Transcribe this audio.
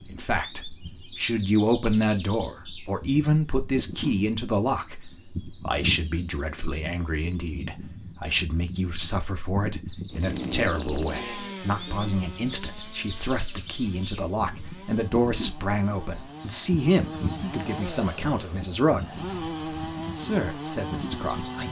In fact, should you open that door, or even put this key into the lock, I should be dreadfully angry indeed. I should make you suffer for it in a terrible way." Not pausing an instant, she thrust the key into the lock, and the door sprang open. See him! He could give me some account of Mrs. Rugg. "Sir," said Mrs. Croft,